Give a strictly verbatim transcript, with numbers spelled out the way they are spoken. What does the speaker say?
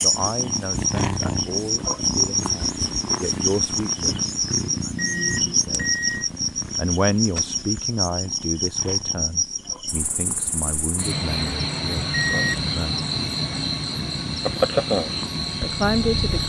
No eyes, no sense at all of feeling happy, yet your sweet lips say. And when your speaking eyes do this way turn, methinks my wounded memory will first burn. I climbed into the